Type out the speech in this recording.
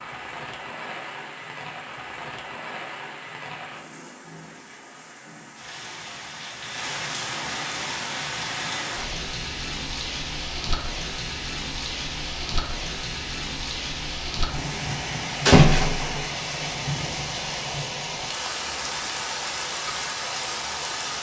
(no speech)